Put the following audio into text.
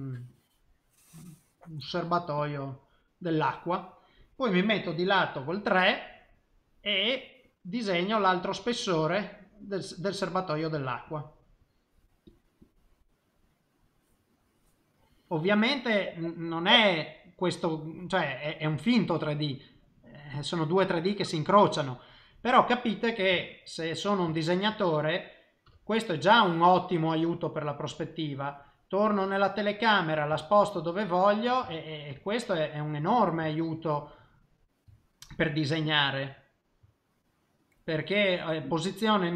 un serbatoio dell'acqua. Poi mi metto di lato col 3 e disegno l'altro spessore del serbatoio dell'acqua. Ovviamente non è questo, cioè è un finto 3D, sono due 3D che si incrociano, però capite che se sono un disegnatore questo è già un ottimo aiuto per la prospettiva. Torno nella telecamera, la sposto dove voglio e questo è un enorme aiuto per disegnare, perché posizione